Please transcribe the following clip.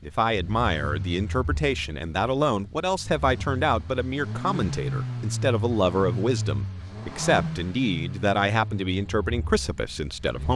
If I admire the interpretation and that alone, what else have I turned out but a mere commentator instead of a lover of wisdom? Except, indeed, that I happen to be interpreting Chrysippus instead of Homer.